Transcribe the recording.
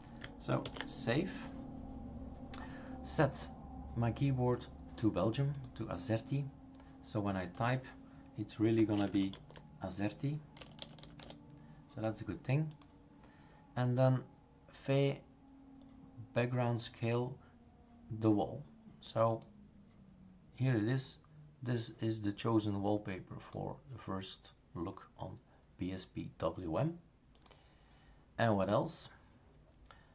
So save, set my keyboard to Belgium, to Azerty. So when I type, it's really gonna be Azerty. So that's a good thing. And then Fade background scale the wall. So here it is. This is the chosen wallpaper for the first look on BSP WM. And what else?